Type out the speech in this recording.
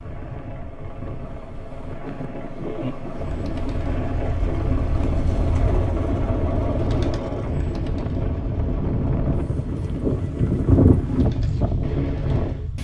(no speech)